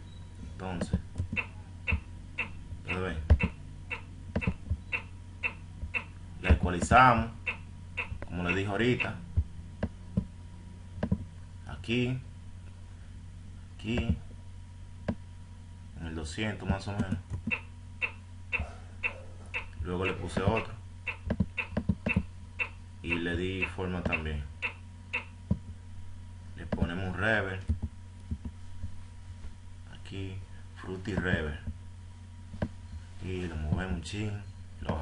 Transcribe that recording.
Entonces, ustedes ven, la ecualizamos, como les dije ahorita, aquí, en el 200 más o menos. Luego le puse otro y le di forma también. Le ponemos un reverb aquí, Fruity Reverb, y lo movemos un chin.